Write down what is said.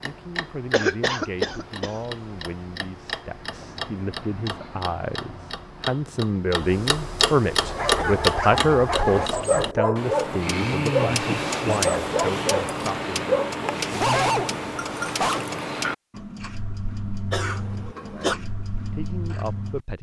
Looking for the museum gate with long, windy steps, he lifted his eyes. Handsome building, hermit, with a platter of pulse down the stairs of the flashy swine out there stopping. Taking up the petty